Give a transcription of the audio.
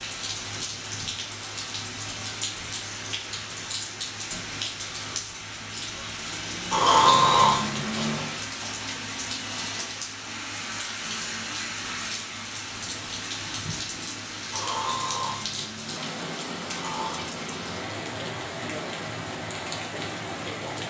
(no speech)